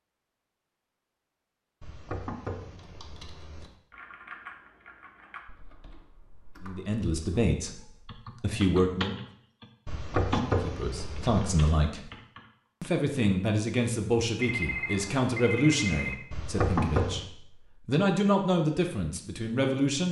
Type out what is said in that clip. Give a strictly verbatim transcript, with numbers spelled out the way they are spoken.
The endless debate. A few workmen, shopkeepers, clerks and the like. If everything that is against the Bolsheviki is counter-revolutionary, said Pinkevich, then I do not know the difference between revolution